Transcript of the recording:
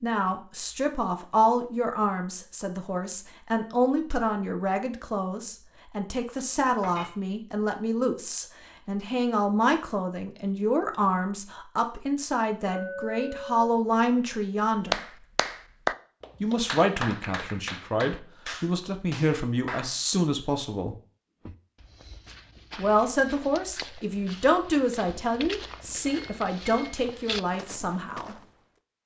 "Now strip off all your arms", said the horse, "and only put on your ragged clothes, and take the saddle off me, and let me loose, and hang all my clothing and your arms up inside that great hollow lime tree yonder." "You must write to me, Catherine", she cried. "You must let me hear from you as soon as possible." "Well", said the horse, "if you don't do as I tell you, see if I don't take your life somehow."